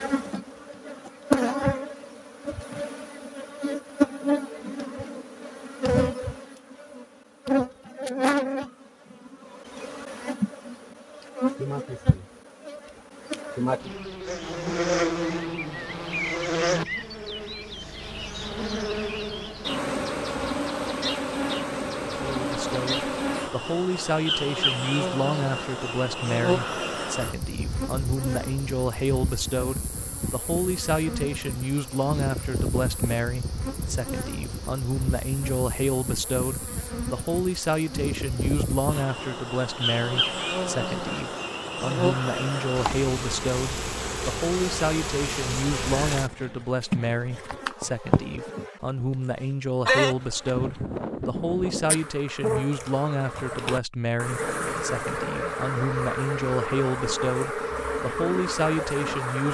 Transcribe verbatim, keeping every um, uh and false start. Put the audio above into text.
Mati. The holy salutation used long after to bless Mary, second Eve, on whom the angel hail bestowed. The holy salutation used long after to bless Mary, second Eve, on whom the angel hail bestowed. The holy salutation used long after to bless Mary, second Eve, on whom the angel hail bestowed. The holy salutation used long after to bless Mary, second Eve, on whom the angel hail bestowed. The holy salutation used long after to bless Mary, second Eve, on whom the angel hail bestowed. The holy salutation used